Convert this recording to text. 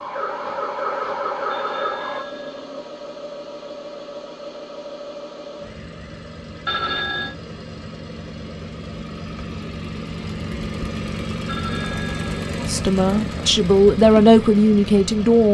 Customer, there are no communicating doors.